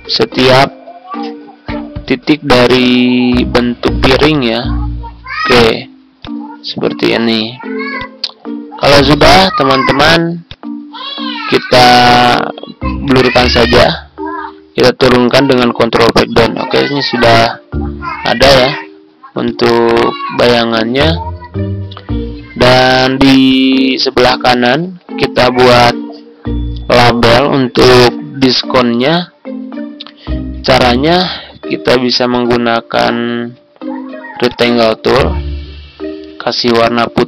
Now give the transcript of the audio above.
setiap titik dari bentuk piring ya. Oke, seperti ini. Kalau sudah, teman-teman, kita blurkan saja. Kita turunkan dengan Ctrl Background. Oke, ini sudah ada ya untuk bayangannya. Dan di sebelah kanan kita buat label untuk diskonnya. Caranya kita bisa menggunakan rectangle tool, kasih warna putih.